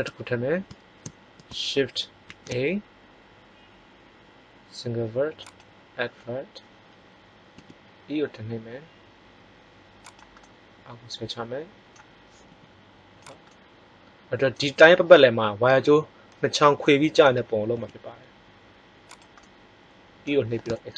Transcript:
Klikane Shift A, single word, advert, E name, I will switch on it. But the type of belema, why do the chunk quivi china polo my E name